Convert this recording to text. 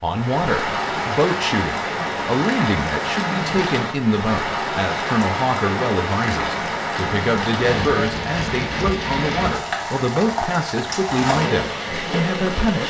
On water, boat shooting. A landing net should be taken in the boat, as Colonel Hawker well advises, to pick up the dead birds as they float on the water, while the boat passes quickly by them, and have their punishment.